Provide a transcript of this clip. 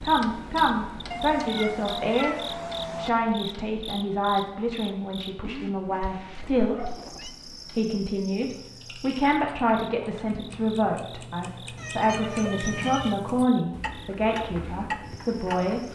Come, don't give yourself airs, showing his teeth and his eyes glittering when she pushed him away. Still, he continued, we can but try to get the sentence revoked, as for Agrafena Petrovna Corney, the gatekeeper, the boy,